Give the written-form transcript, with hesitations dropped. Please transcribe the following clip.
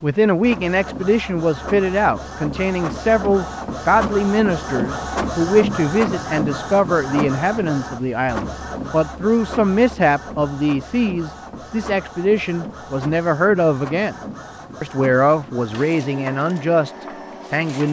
Within a week, an expedition was fitted out, containing several godly ministers who wished to visit and discover the inhabitants of the island. But through some mishap of the seas, this expedition was never heard of again. The first whereof was raising an unjust sanguinary